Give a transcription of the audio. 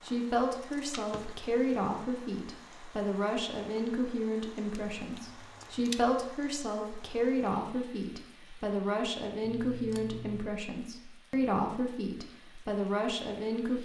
She felt herself carried off her feet by the rush of incoherent impressions. She felt herself carried off her feet by the rush of incoherent impressions. Carried off her feet by the rush of incoherent